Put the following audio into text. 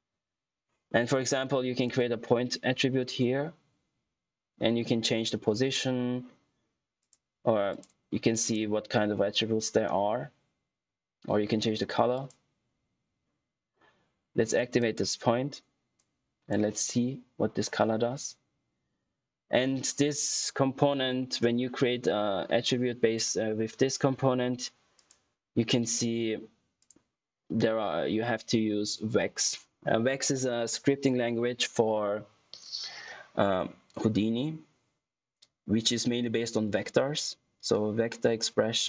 And for example, you can create a point attribute here, and you can change the position, or you can see what kind of attributes there are, or you can change the color. Let's activate this point, and let's see what this color does. And this component, when you create an attribute based with this component, you can see you have to use Vex. Vex is a scripting language for Houdini, which is mainly based on vectors. So vector expression